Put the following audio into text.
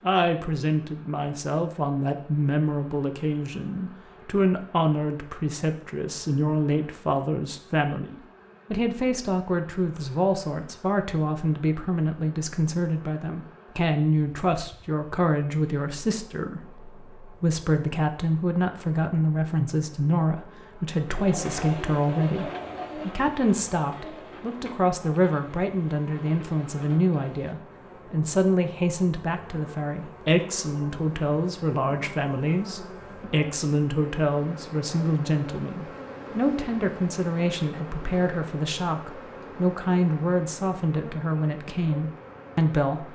I presented myself on that memorable occasion to an honored preceptress in your late father's family. But he had faced awkward truths of all sorts far too often to be permanently disconcerted by them. "Can you trust your courage with your sister?" whispered the captain, who had not forgotten the references to Nora, which had twice escaped her already. The captain stopped, looked across the river, brightened under the influence of a new idea, and suddenly hastened back to the ferry. "Excellent hotels for large families. Excellent hotels for single gentlemen." No tender consideration had prepared her for the shock. No kind word softened it to her when it came. "And Bill,